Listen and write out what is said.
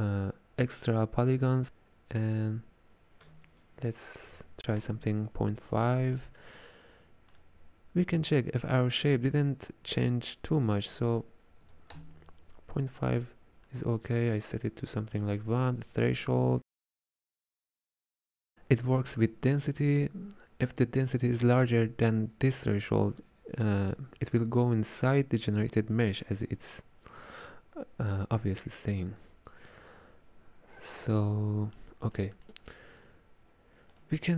extra polygons, and let's try something 0.5. We can check if our shape didn't change too much, so 0.5 is okay. I set it to something like 1, the threshold. It works with density. If the density is larger than this threshold, it will go inside the generated mesh, as it's obviously saying. So okay, we can